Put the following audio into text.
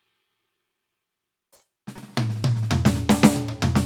(no speech)